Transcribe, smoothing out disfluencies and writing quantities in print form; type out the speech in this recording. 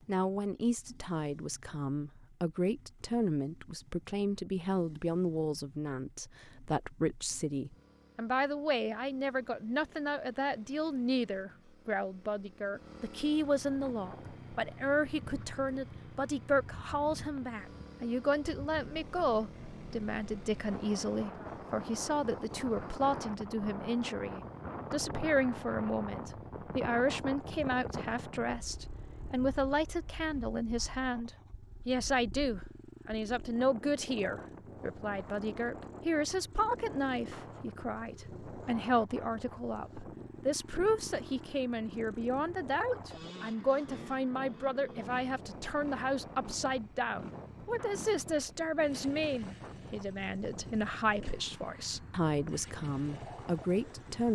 Now when Eastertide was come, a great tournament was proclaimed to be held beyond the walls of Nantes, that rich city. And by the way, I never got nothing out of that deal neither, growled Bodygerk. The key was in the lock, but ere he could turn it, Bodygerk hauled him back. Are you going to let me go? Demanded Dick uneasily, for he saw that the two were plotting to do him injury. Disappearing for a moment, the Irishman came out half-dressed, and with a lighted candle in his hand. Yes, I do, and he's up to no good here, replied Bodygerk. Here's his pocket knife, he cried, and held the article up. This proves that he came in here beyond a doubt. I'm going to find my brother if I have to turn the house upside down. What does this disturbance mean? He demanded in a high-pitched voice. Tide was come, a great turn